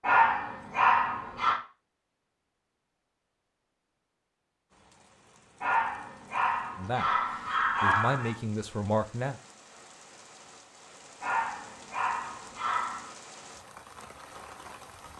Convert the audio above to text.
That is my making this remark now.